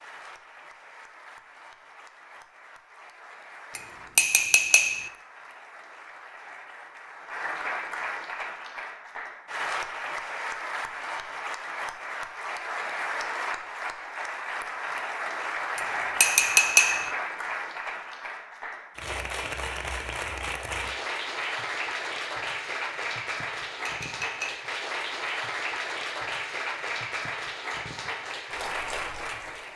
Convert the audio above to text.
(no speech)